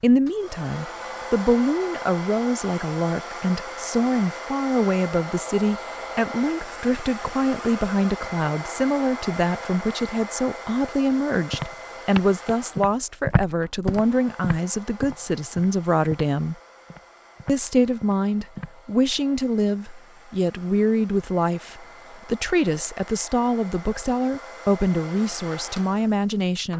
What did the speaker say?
In the meantime the balloon arose like a lark, and, soaring far away above the city, at length drifted quietly behind a cloud similar to that from which it had so oddly emerged, and was thus lost for ever to the wondering eyes of the good citizens of Rotterdam. This state of mind, wishing to live, yet wearied with life, the treatise at the stall of the bookseller opened a resource to my imagination.